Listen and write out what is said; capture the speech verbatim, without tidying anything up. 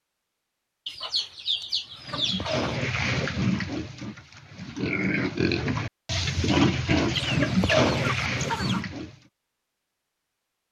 (no speech)